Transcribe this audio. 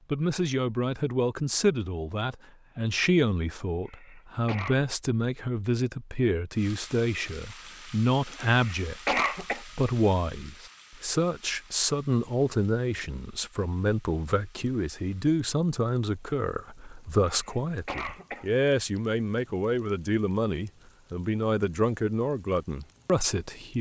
But Mrs. Yeobright had well considered all that, and she only thought how best to make her visit appear to Eustacia not abject but wise. Such sudden alternations from mental vacuity do sometimes occur, thus quietly. "Yes, you may make away with a deal of money, and be neither drunkard nor glutton." Russet